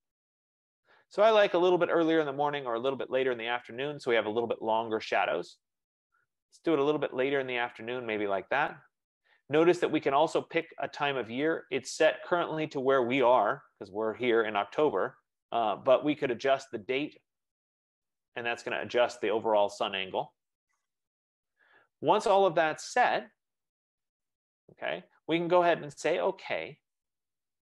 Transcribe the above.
So I like a little bit earlier in the morning or a little bit later in the afternoon, so we have a little bit longer shadows. Let's do it a little bit later in the afternoon, maybe like that. Notice that we can also pick a time of year. It's set currently to where we are, because we're here in October, but we could adjust the date, and that's going to adjust the overall sun angle. Once all of that's set, okay, we can go ahead and say, okay,